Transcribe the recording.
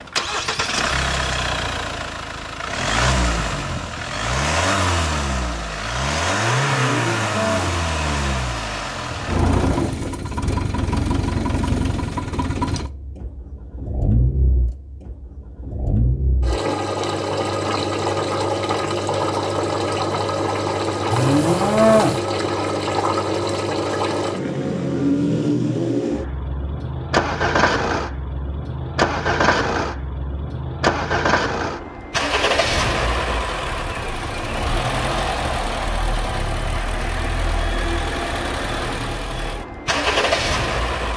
(no speech)